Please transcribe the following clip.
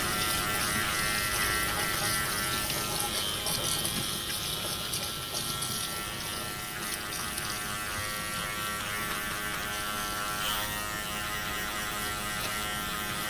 (no speech)